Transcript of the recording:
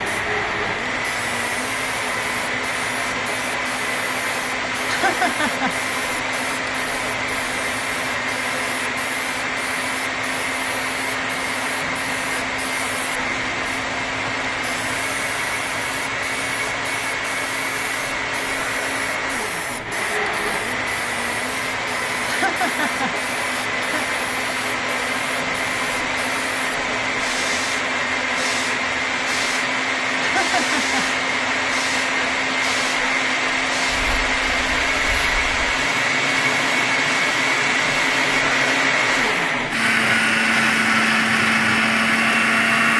(no speech)